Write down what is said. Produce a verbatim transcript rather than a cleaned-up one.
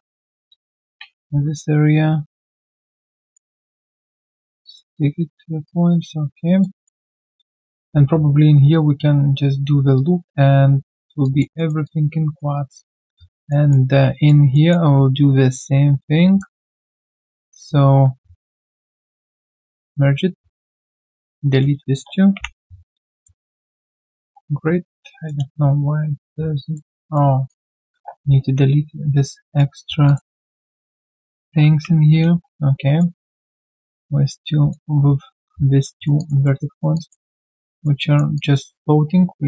in this area. Stick it to the points, okay. And probably in here we can just do the loop and it will be everything in quartz. And uh, in here I will do the same thing. So merge it, delete this two. Great, I don't know why it doesn't. Oh, need to delete this extra things in here. Okay, with two with these two vertex points which are just floating.